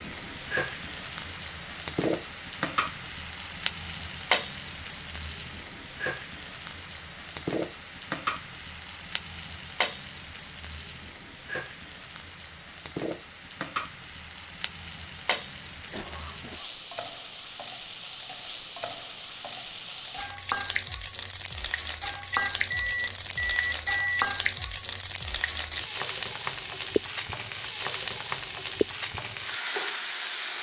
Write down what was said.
(no speech)